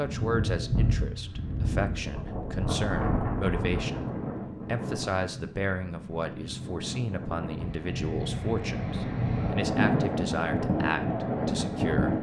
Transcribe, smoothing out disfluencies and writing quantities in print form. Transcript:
Such words as interest, affection, concern, motivation emphasize the bearing of what is foreseen upon the individual's fortunes and his active desire to act to secure